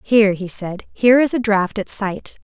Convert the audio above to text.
"Here," he said, "here is a draft at sight.